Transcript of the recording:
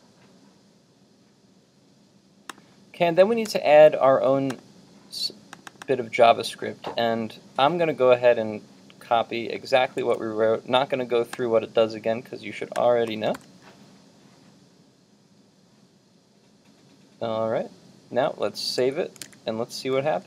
Okay, and then we need to add our own bit of JavaScript, and I'm going to go ahead and copy exactly what we wrote. Not going to go through what it does again because you should already know. Alright, now let's save it and let's see what happens.